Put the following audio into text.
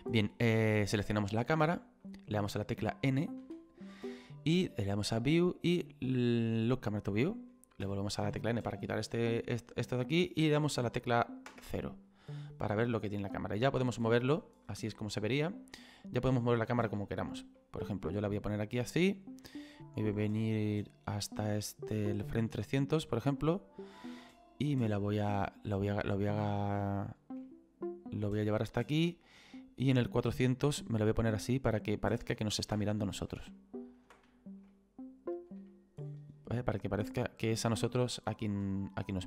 Bien, seleccionamos la cámara, le damos a la tecla N y le damos a View y Look Camera to View. Le volvemos a la tecla N para quitar esto de aquí y le damos a la tecla 0 para ver lo que tiene la cámara. Ya podemos moverlo, así es como se vería. Ya podemos mover la cámara como queramos. Por ejemplo, yo la voy a poner aquí así. Me voy a venir hasta el frame 300, por ejemplo. Y me lo voy a llevar hasta aquí. Y en el 400 me lo voy a poner así para que parezca que nos está mirando a nosotros. ¿Vale? Para que parezca que es a nosotros a quien nos